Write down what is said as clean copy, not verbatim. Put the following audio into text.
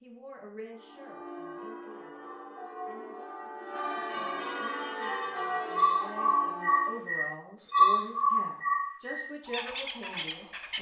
He wore a red shirt and blue overalls, and he walked his legs of his overalls or his towel, just whichever was handiest.